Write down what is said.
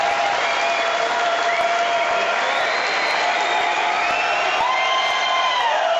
(no speech)